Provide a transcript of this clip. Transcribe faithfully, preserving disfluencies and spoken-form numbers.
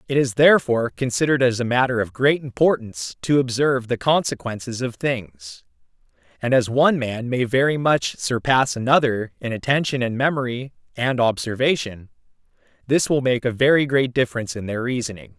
It is therefore considered as a matter of great importance to observe the consequences of things. And as one man may very much surpass another in attention and memory and observation, this will make a very great difference in their reasoning.